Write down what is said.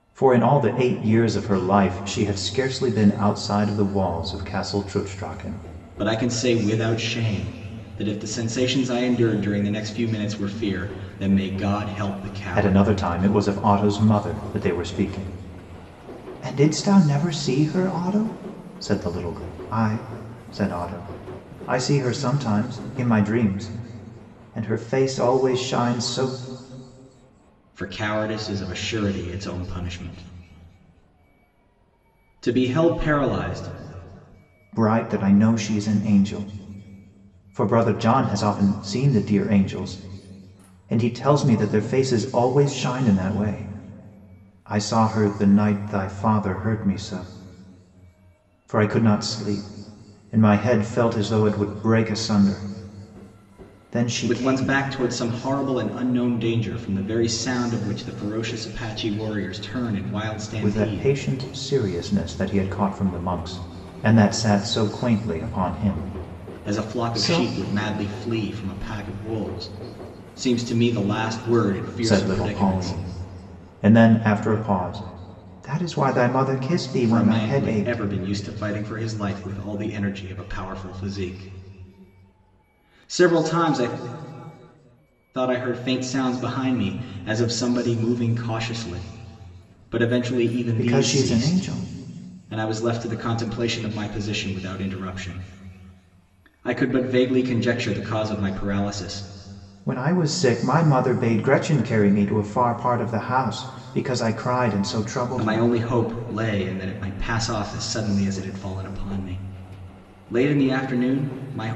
for in all the 8 years of her life she had scarcely been outside of the walls of Castle Trutz-Drachen. But I can say without shame that if the sensations I endured during the next few minutes were fear, then may God help the coward. At another time it was of Otto's mother that they were speaking. "And didst thou never see her, Otto?" said the little girl. "Aye," said Otto. "I see her sometimes, in my dreams, and her face always shines so—" For cowardice is of a surety its own punishment. To be held paralyzed, bright that I know she is an angel, for Brother John has often seen the dear angels, and he tells me that their faces always shine in that way. I saw her the night thy father hurt me so, for I could not sleep, and my head felt as though it would break asunder. Then she with one's back towards some horrible and unknown danger, from the very sound of which the ferocious Apache warriors turn in wild stampede. With that patient seriousness that he had caught from the monks, and that sat so quaintly upon him. As a flock of sheep would madly flee from a pack of wolves, seems to me the last word in fearsome predicaments. And then, after a pause, "That is why thy mother kissed thee when my head ached." Ever been used to fighting for his life with all the energy of a powerful physique. Several times I thought I heard faint sounds behind me, as of somebody moving cautiously. But eventually even because these ceased, an angel, and I was left to the contemplation of my position without interruption. I could but vaguely conjecture the cause of my paralysis. "When I was sick, my mother bade Gretchen carry me to a far part of the house, because I cried and so troubled." And my only hope lay in that it might pass off as suddenly as it had fallen upon me. Late in the afternoon, my